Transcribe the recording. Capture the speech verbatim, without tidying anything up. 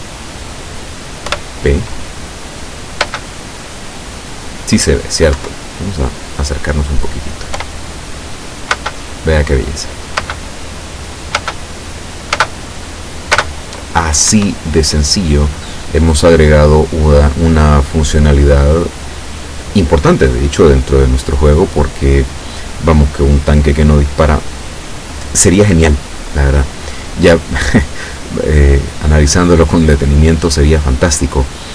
¿Ve? Sí se ve, ¿cierto? Vamos a acercarnos un poquitito. Vea qué belleza. Así de sencillo hemos agregado una, una funcionalidad importante, de hecho, dentro de nuestro juego, porque vamos, que un tanque que no dispara sería genial, la verdad. Ya eh, analizándolo con detenimiento sería fantástico.